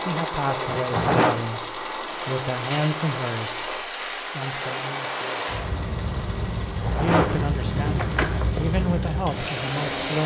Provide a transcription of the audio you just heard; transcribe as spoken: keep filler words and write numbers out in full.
She had passed away suddenly, with their hands in hers, and Peter could understand her, even with the help of the most